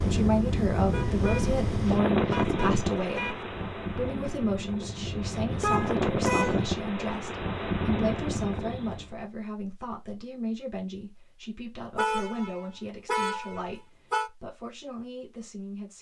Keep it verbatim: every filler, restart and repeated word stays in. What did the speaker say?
which reminded her of the roseate morning that had passed away. Brimming with emotions, she sang softly to herself as she undressed, and blamed herself very much for ever having thought that dear Major Benjy. She peeped out of her window when she had extinguished her light, but fortunately the singing had ceased.